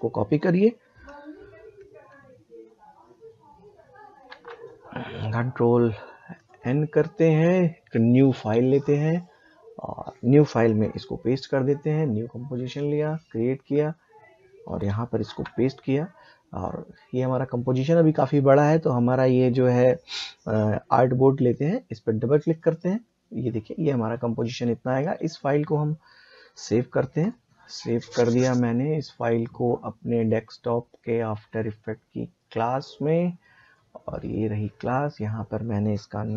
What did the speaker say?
को कॉपी करिए, control N करते हैं, एक न्यू फाइल लेते हैं और न्यू फाइल में इसको पेस्ट कर देते हैं। न्यू कंपोजिशन लिया, क्रिएट किया और यहाँ पर इसको पेस्ट किया और ये हमारा कंपोजिशन अभी काफ़ी बड़ा है, तो हमारा ये जो है आर्ट बोर्ड लेते हैं, इस पर डबल क्लिक करते हैं। ये देखिए ये हमारा कंपोजिशन इतना आएगा। इस फाइल को हम सेव करते हैं। सेव कर दिया मैंने इस फाइल को अपने डेस्कटॉप के आफ्टर इफेक्ट की क्लास में और ये रही क्लास। यहाँ पर मैंने इसका